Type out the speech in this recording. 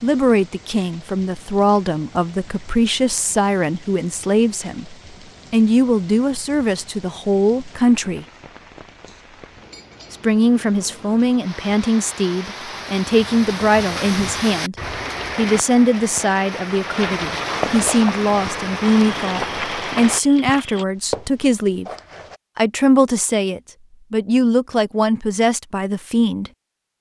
Liberate the king from the thraldom of the capricious siren who enslaves him, and you will do a service to the whole country." Springing from his foaming and panting steed, and taking the bridle in his hand, he descended the side of the acclivity. He seemed lost in gloomy thought, and soon afterwards took his leave. "I tremble to say it, but you look like one possessed by the fiend.